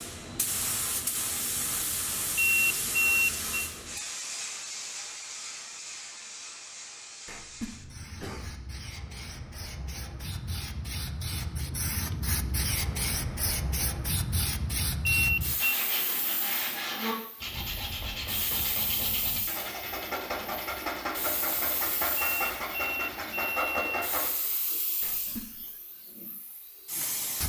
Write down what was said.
(no speech)